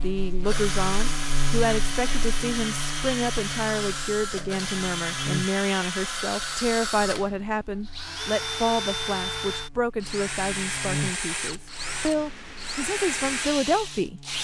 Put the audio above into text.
The lookers-on, who had expected to see him spring up entirely cured, began to murmur, and Mariana herself, terrified at what had happened, let fall the flask, which broke into 1,000 sparkling pieces. "Phil, he says he's from Philadelphia."